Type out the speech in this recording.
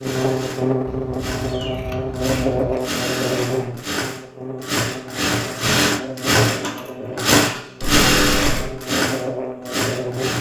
(no speech)